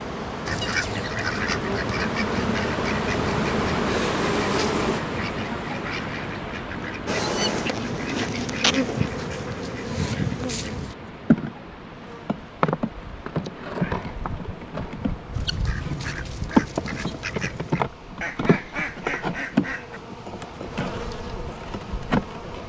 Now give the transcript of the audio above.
(no speech)